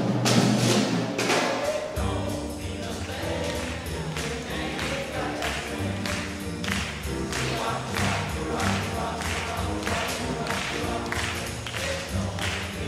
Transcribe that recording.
(no speech)